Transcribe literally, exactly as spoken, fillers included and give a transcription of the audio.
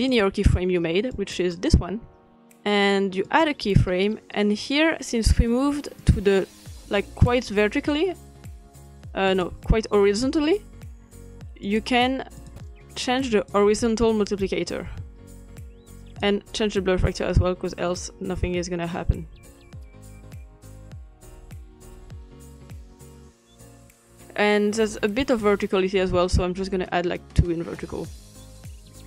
linear keyframe you made, which is this one, and you add a keyframe, and here, since we moved to the, like, quite vertically, uh, no, quite horizontally, you can change the horizontal multiplicator. And change the blur factor as well, because else nothing is gonna happen. And there's a bit of verticality as well, so I'm just gonna add like two in vertical.